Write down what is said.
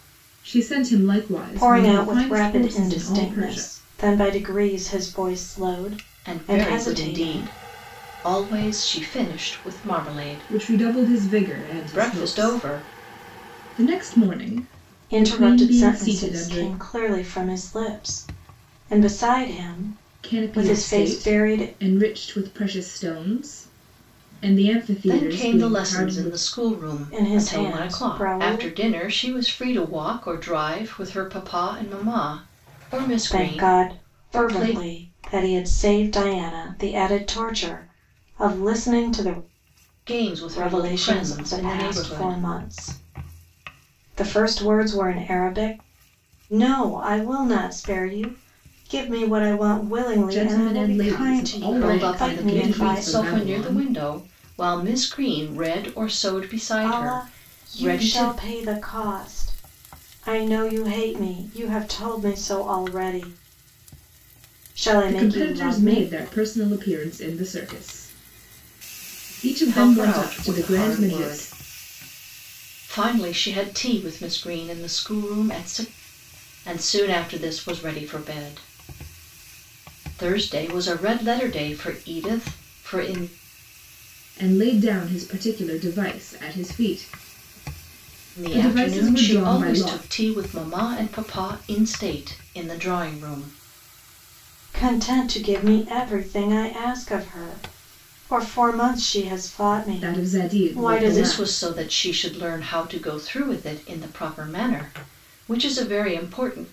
She sent him likewise, pouring out with rapid indistinctness. Then by degrees his voice slowed and hesitated indeed. Always she finished with marmalade, which redoubled his vigor and his breakfast hopes. Over. The next morning, interrupted sentences came clearly from his lips, and beside him, with his face buried, enriched with precious stones, and the amphitheaters. Then came the lessons in the schoolroom until 1 o'clock. After dinner, she was free to walk or drive with her papa and mamma, or Miss Green. Thank God fervently that he had saved Diana the added torture of listening to the games with revelations of the past 4 months. The first words were in Arabic. "No, I will not spare you. Give me what I want willingly, and I will be kind to you." Curled up on the beautiful sofa near the window, while Miss Green read or sewed beside her. You shall pay the cost. I know you hate me. You have told me so already. Shall I make you love me? The competitors made their personal appearance in the circus. Each of them went up to the Grand Magus. Finally, she had tea with Miss Green in the schoolroom at 6, and soon after this was ready for bed. Thursday was a red-letter day for Edith, and laid down his particular device at his feet. In the afternoon, she always took tea with Mamma and Papa in state in the drawing-room. Content to give me everything I ask of her. For 4 months she has fought me. That of Zadig. Why does this was so that she should learn how to go through with it in the proper manner, which is a very important